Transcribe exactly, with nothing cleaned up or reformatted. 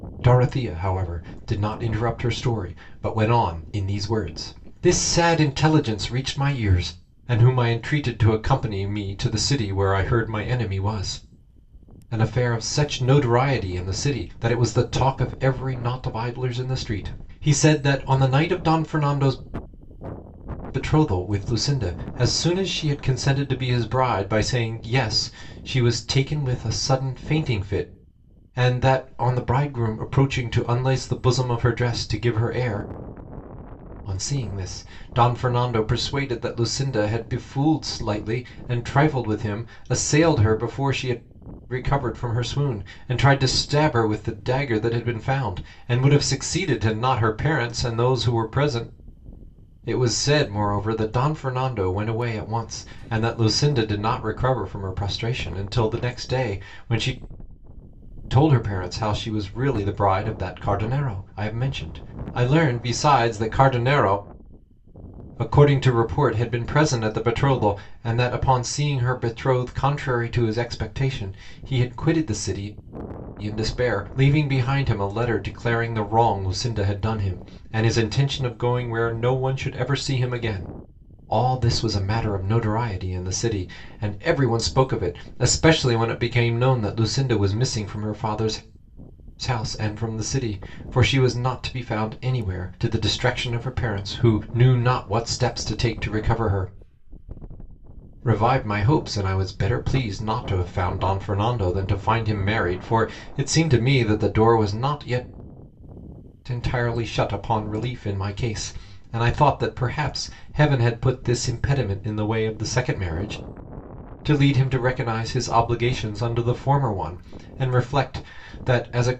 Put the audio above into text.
Dorothea, however, did not interrupt her story, but went on in these words: "This sad intelligence reached my ears, and whom I entreated to accompany me to the city where I heard my enemy was. An affair of such notoriety in the city that it was the talk of every knot of idlers in the street. He said that on the night of Don Fernando's betrothal with Luscinda, as soon as she had consented to be his bride by saying yes, she was taken with a sudden fainting fit, and that on the bridegroom approaching to unlace the bosom of her dress to give her air, on seeing this, Don Fernando, persuaded that Luscinda had befooled slightly and trifled with him, assailed her before she had recovered from her swoon, and tried to stab her with the dagger that had been found, and would have succeeded had not her parents and those who were present. It was said, moreover, that Don Fernando went away at once, and that Luscinda did not recover from her prostration until the next day, when she told her parents how she was really the bride of that Cardenero I have mentioned. I learned, besides, that Cardenero, according to report, had been present at the betrothal, and that upon seeing her betrothed contrary to his expectation, he had quitted the city in despair, leaving behind him a letter declaring the wrong Luscinda had done him, and his intention of going where no one should ever see him again. All this was a matter of notoriety in the city, and everyone spoke of it, especially when it became known that Luscinda was missing from her father's house and from the city, for she was not to be found anywhere, to the distraction of her parents, who knew not what steps to take to recover her. Revived my hopes, and I was better pleased not to have found Don Fernando than to find him married, for it seemed to me that the door was not yet entirely shut upon relief in my case, and I thought that perhaps heaven had put this impediment in the way of the second marriage, to lead him to recognize his obligations under the former one, and reflect that as a